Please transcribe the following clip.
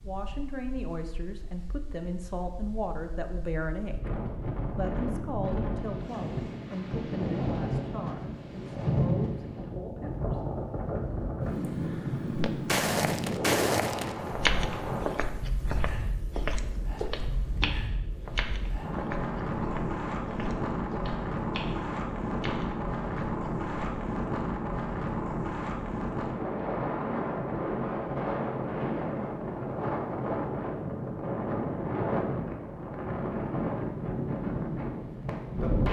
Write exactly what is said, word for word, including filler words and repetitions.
Wash and drain the oysters and put them in salt and water that will bear an egg. Let them scald until plump and put them in a glass jar with some cloves and whole